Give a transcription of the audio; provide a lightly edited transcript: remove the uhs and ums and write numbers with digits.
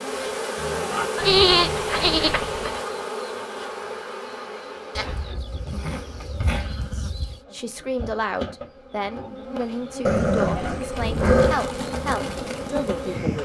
She screamed aloud, then, running to the door, exclaimed, "Help! Help!" Several people were